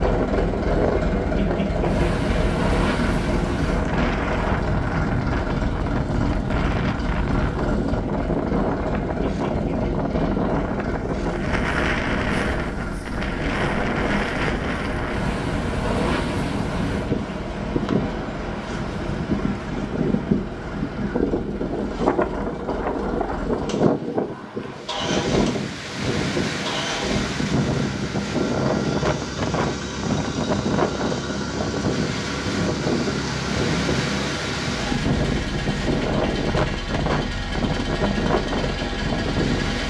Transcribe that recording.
(no speech)